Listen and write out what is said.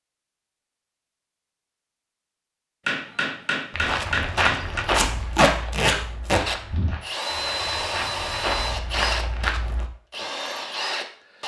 (no speech)